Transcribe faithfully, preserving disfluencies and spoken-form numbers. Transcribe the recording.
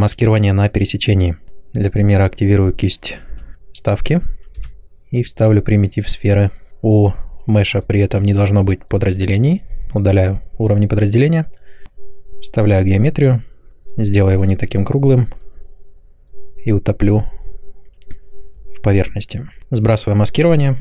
Маскирование на пересечении. Для примера активирую кисть вставки и вставлю примитив сферы. У меша при этом не должно быть подразделений. Удаляю уровни подразделения. Вставляю геометрию. Сделаю его не таким круглым. И утоплю в поверхности. Сбрасываю маскирование.